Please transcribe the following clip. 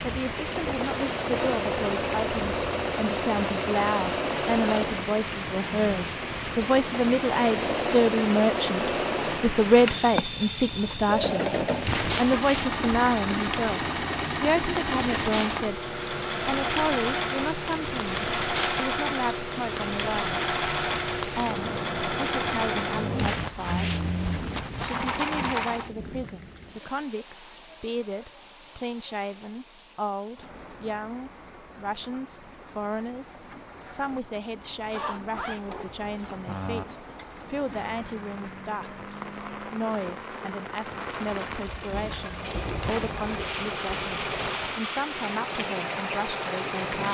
but the assistant had not reached the door before it opened, and the sounds of loud, animated voices were heard. The voice of a middle-aged, sturdy merchant, with a red face and thick moustaches, and the voice of Fanarin himself. He opened the cabinet door and said, "Anatoly, you must come to me." He was not allowed to smoke on the way, and, Richard Craven unsatisfied, she continued her way to the prison. The convicts, bearded, clean-shaven, old, young, Russians, foreigners, some with their heads shaved and rattling with the chains on their feet, filled the anteroom with dust, noise, and an acid smell of perspiration. All the convicts looked at her, and some came up to her and brushed her with their